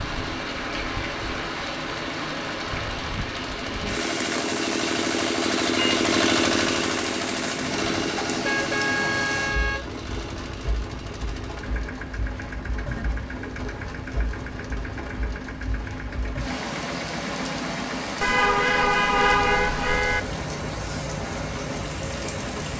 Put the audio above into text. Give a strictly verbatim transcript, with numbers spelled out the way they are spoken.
(no speech)